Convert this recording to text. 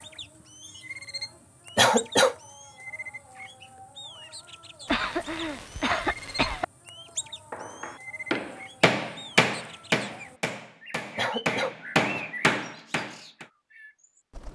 (no speech)